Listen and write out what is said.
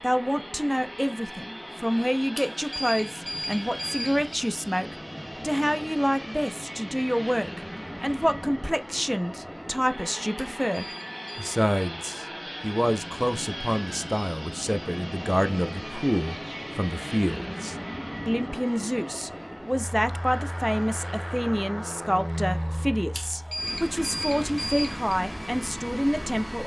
They'll want to know everything from where you get your clothes and what cigarettes you smoke, to how you like best to do your work and what complexioned typist you prefer. Besides, he was close upon the stile which separated the garden of the pool from the fields. Olympian Zeus was that by the famous Athenian sculptor Phidias, which was 40 feet high and stood in the temple